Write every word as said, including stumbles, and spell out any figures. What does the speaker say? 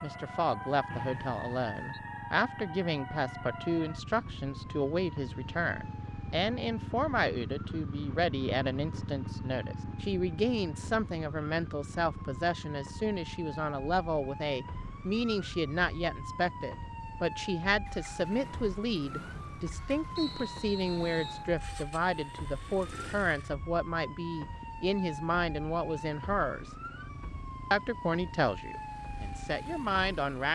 Mister Fogg left the hotel alone, after giving Passepartout instructions to await his return, and inform Aouda to be ready at an instant's notice. She regained something of her mental self-possession as soon as she was on a level with a meaning she had not yet inspected, but she had to submit to his lead, distinctly perceiving where its drift divided to the forked currents of what might be in his mind and what was in hers. Doctor Corney tells you, and set your mind on